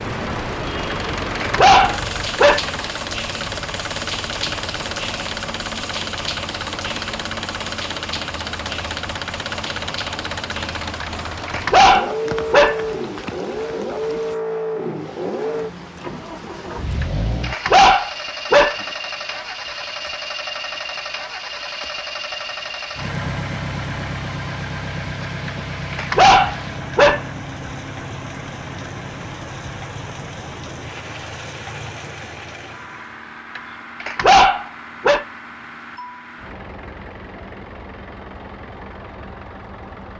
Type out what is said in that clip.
(no speech)